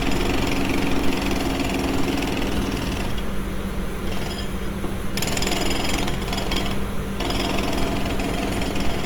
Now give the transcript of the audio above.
(no speech)